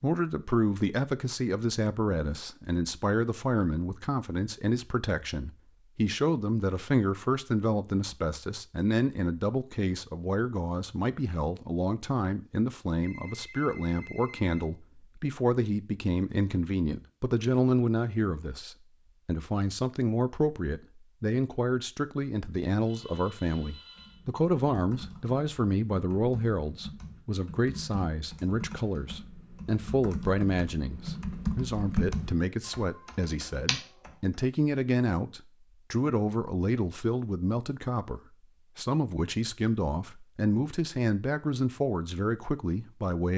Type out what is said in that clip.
In order to prove the efficacy of this apparatus and inspire the firemen with confidence in its protection, he showed them that a finger first enveloped in asbestos and then in a double case of wire gauze might be held a long time in the flame of a spirit lamp or candle before the heat became inconvenient. But the gentlemen would not hear of this, and to find something more appropriate, they inquired strictly into the annals of our family. The coat of arms, devised for me by the Royal Heralds, was of great size and rich colors, and full of bright imaginings. His armpit, to make it sweat, as he said, and taking it again out, drew it over a ladle filled with melted copper, some of which he skimmed off, and moved his hand backwards and forwards very quickly by way